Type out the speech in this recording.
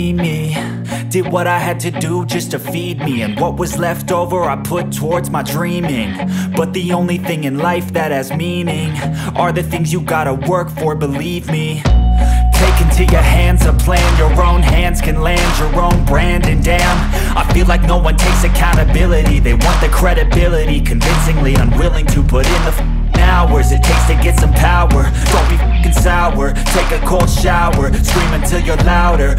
me. Did what I had to do just to feed me, and what was left over I put towards my dreaming. But the only thing in life that has meaning are the things you gotta work for, believe me. Take into your hands a plan, your own hands can land your own brand. And damn, I feel like no one takes accountability. They want the credibility, convincingly unwilling to put in the hours it takes to get some power. Don't be f***ing sour, take a cold shower, scream until you're louder.